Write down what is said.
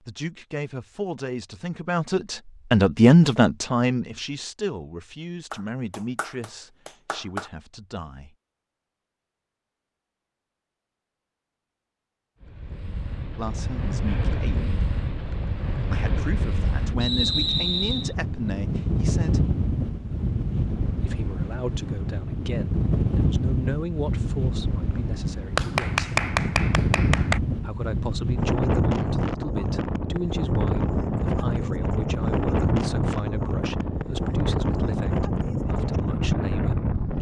The Duke gave her 4 days to think about it, and at the end of that time, if she still refused to marry Demetrius, she would have to die. Glass Helm's new came. I had proof of that when, as we came near to Epinay, he said, if he were allowed to go down again, there was no knowing what force might be necessary to raise him. How could I possibly join the knot, a little bit, 2 inches wide, of ivory on which I work with so fine a brush as produces little effect after much labour?